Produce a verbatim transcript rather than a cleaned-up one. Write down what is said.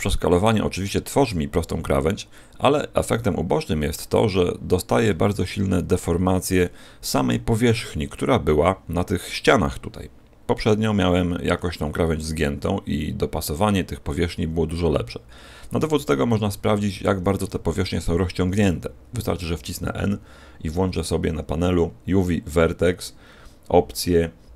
Przeskalowanie oczywiście tworzy mi prostą krawędź, ale efektem ubocznym jest to, że dostaję bardzo silne deformacje samej powierzchni, która była na tych ścianach tutaj. Poprzednio miałem jakoś tą krawędź zgiętą i dopasowanie tych powierzchni było dużo lepsze. Na dowód tego można sprawdzić, jak bardzo te powierzchnie są rozciągnięte. Wystarczy, że wcisnę N i włączę sobie na panelu U V Vertex opcję